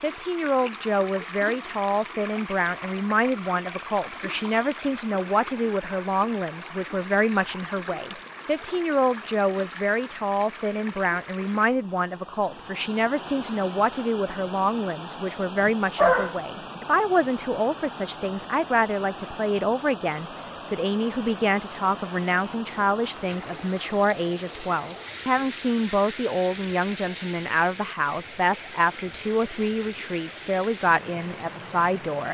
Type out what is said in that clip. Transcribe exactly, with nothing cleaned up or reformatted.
fifteen-year-old Jo was very tall, thin, and brown, and reminded one of a colt, for she never seemed to know what to do with her long limbs, which were very much in her way. Fifteen-year-old Jo was very tall, thin, and brown, and reminded one of a colt, for she never seemed to know what to do with her long limbs, which were very much in her way. "If I wasn't too old for such things, I'd rather like to play it over again," said Amy, who began to talk of renouncing childish things at the mature age of twelve. Having seen both the old and young gentlemen out of the house, Beth, after two or three retreats, fairly got in at the side door.